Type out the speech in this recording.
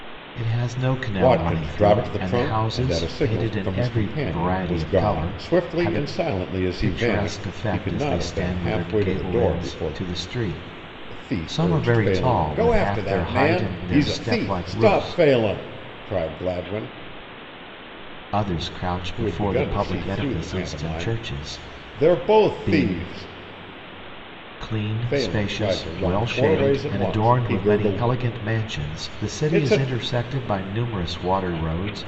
It has no canal running through it, and the houses, painted in every variety of color, swiftly and silently as he vanished, effect as they stand with their gable ends to the street. Some are very tall, with half their height and their step-like roofs. Stop Phelan! Cried Gladwin. Others crouch before the public edifices and churches. They're both thieves. Clean, spacious, well-shaded, and adorned with many elegant mansions, the city is intersected by numerous water roads,